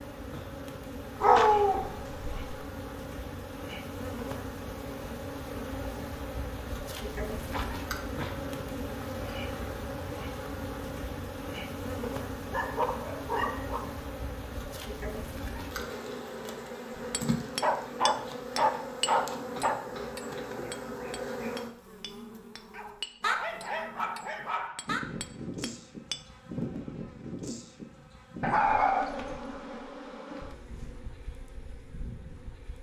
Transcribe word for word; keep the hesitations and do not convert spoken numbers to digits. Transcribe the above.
(no speech)